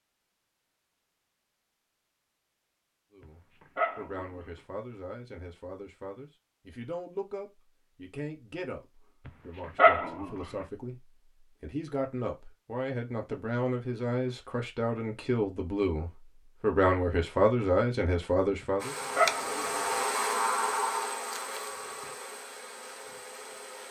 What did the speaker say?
For brown were his father's eyes and his father's father's. If you don't look up, you can't get up, remarked Johnson philosophically. And he's gotten up. Why had not the brown of his eyes crushed out and killed the blue? For brown were his father's eyes and his father's father's.